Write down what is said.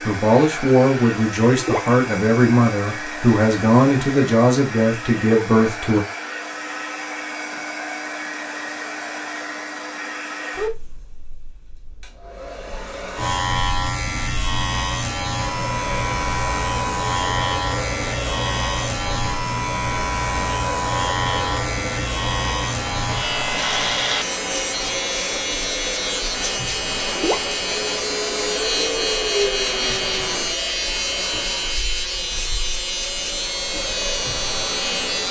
To abolish war would rejoice the heart of every mother who has gone into the jaws of death to give birth to it.